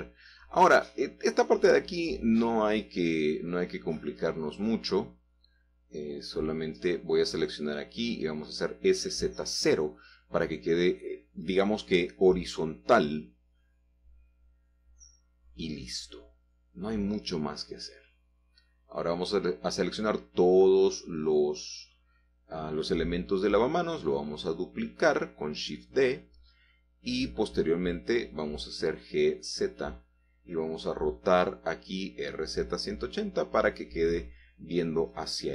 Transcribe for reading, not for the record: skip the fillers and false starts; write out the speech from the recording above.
Ahora, esta parte de aquí no hay que complicarnos mucho. Solamente voy a seleccionar aquí y vamos a hacer SZ0 para que quede, digamos que horizontal. Y listo. No hay mucho más que hacer. Ahora vamos a seleccionar todos los elementos de lavamanos. Lo vamos a duplicar con Shift D. Y posteriormente vamos a hacer GZ. Y vamos a rotar aquí RZ180 para que quede viendo hacia